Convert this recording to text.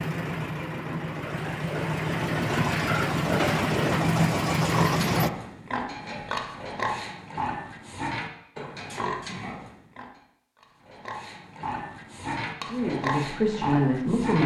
Christian and Muslim